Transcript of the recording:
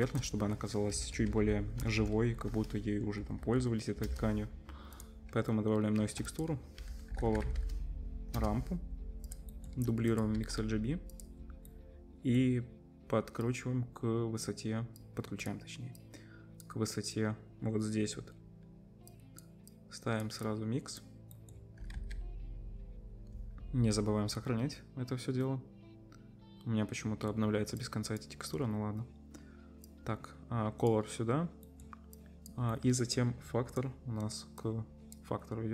поверхность, чтобы она казалась чуть более живой, как будто ей уже там пользовались этой тканью. Поэтому мы добавляем Noise текстуру, Color рампу, дублируем Mix RGB и подкручиваем к высоте, подключаем точнее, к высоте вот здесь вот. Ставим сразу микс. Не забываем сохранять это все дело. У меня почему-то обновляется без конца эта текстура, ну ладно. Так, Color сюда. И затем фактор у нас к фактору идет.